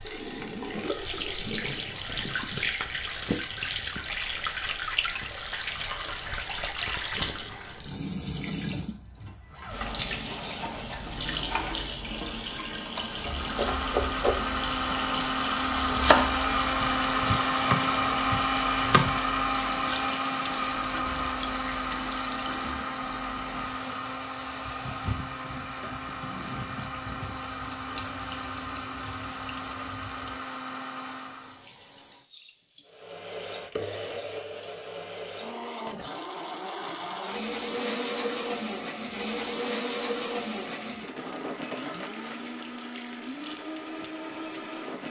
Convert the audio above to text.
(no speech)